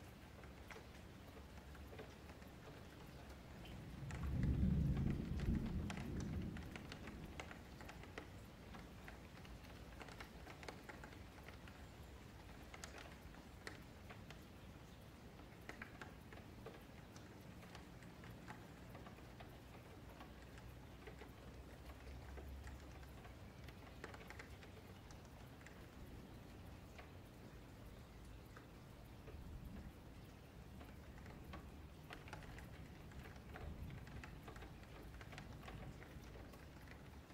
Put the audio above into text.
(no speech)